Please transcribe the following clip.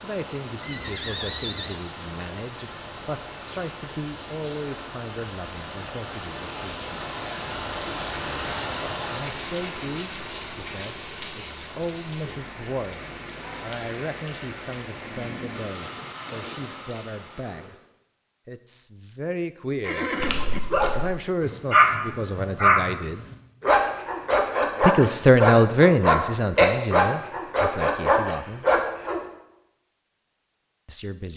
But I think the secret was that Fate would manage, but tried to be always kinder, loving, and considerate to each other. And Stacy, she said, it's old Mrs. Worth. I reckon she's coming to spend the day, so she's brought her bag. It's very queer, but I'm sure it's not because of anything I did. Pickles turn out very nicely sometimes, you know. Look like Katie laughing. Yes, you're busy.